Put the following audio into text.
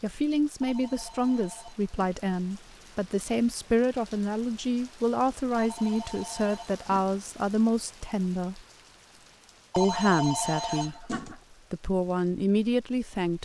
"Your feelings may be the strongest," replied Anne, "but the same spirit of analogy will authorize me to assert that ours are the most tender." "Oh, Ham," said he. The poor one immediately thanked